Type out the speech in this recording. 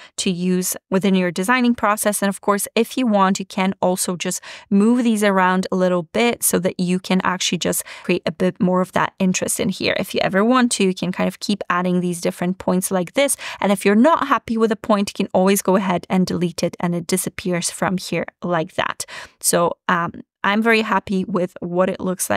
to use within your designing process. And of course, if you want, you can also just move these around a little bit so that you can actually just create a bit more of that interest in here. If you ever want to, you can kind of keep adding these different points like this. And if you're not happy with a point, you can always go ahead and delete it and it disappears from here like that. So I'm very happy with what it looks like.